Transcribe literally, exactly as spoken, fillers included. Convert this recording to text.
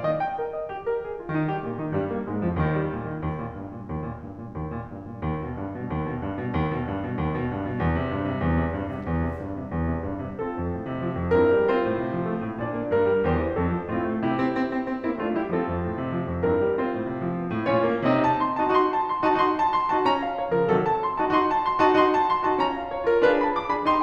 (no speech)